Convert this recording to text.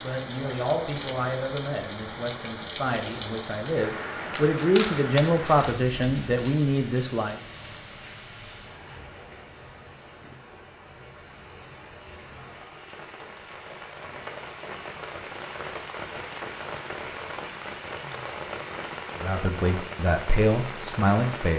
but nearly all people I have ever met in this Western society in which I live would agree to the general proposition that we need this light. Rapidly, that pale, smiling face